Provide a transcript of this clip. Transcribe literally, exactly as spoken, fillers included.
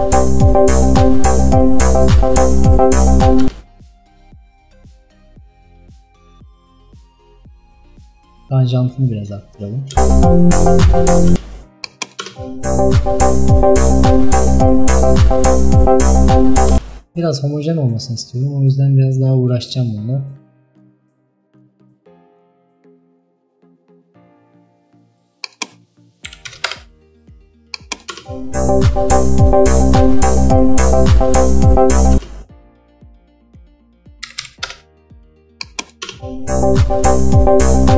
Tanjantını biraz arttıralım. Biraz homojen olmasını istiyorum. O yüzden biraz daha uğraşacağım bununla.